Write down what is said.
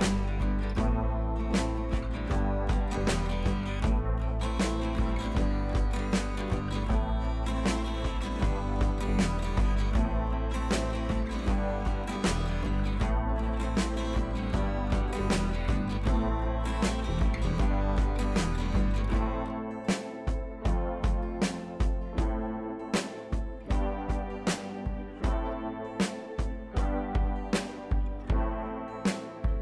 (no speech)